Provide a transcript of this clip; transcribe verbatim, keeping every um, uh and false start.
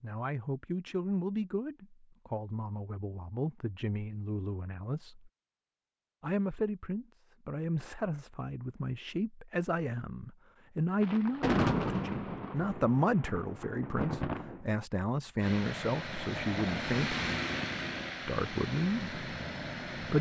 "Now I hope you children will be good," called Mamma Wibblewobble to Jimmy and Lulu and Alice. "I am a fairy prince, but I am satisfied with my shape as I am, and I do not want to change." "Not the mud turtle fairy prince?" asked Alice, fanning herself so she wouldn't faint. "Dark wouldn't. But